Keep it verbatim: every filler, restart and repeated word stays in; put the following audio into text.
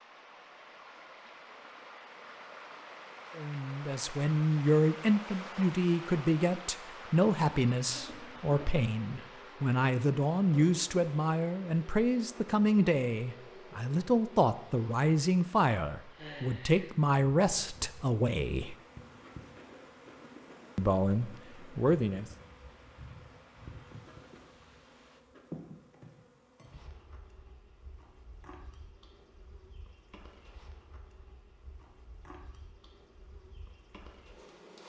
And as when your infant beauty could beget no happiness or pain, when I the dawn used to admire and praise the coming day, I little thought the rising fire would take my rest away. Ballin, worthiness.